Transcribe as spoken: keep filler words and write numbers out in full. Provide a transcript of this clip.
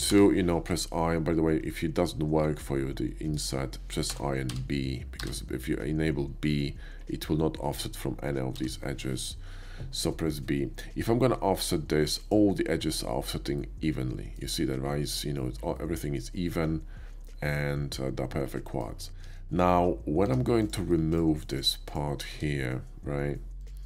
to, you know, press I. And by the way, if it doesn't work for you, the insert, press I and B, because if you enable B, it will not offset from any of these edges. So press B. If I'm going to offset this, all the edges are offsetting evenly. You see that, right? It's, you know, it's all, everything is even, and uh, they're perfect quads. Now, when I'm going to remove this part here, right,